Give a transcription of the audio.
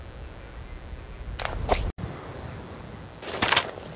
(no speech)